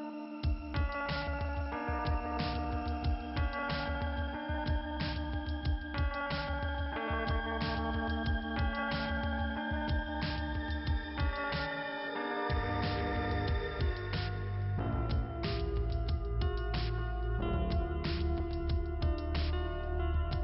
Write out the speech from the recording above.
(no speech)